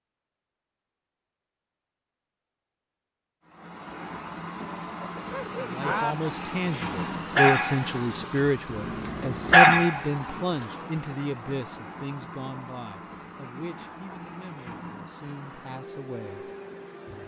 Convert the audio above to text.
Almost tangible, though essentially spiritual, has suddenly been plunged into the abyss of things gone by, of which even the memory will soon pass away.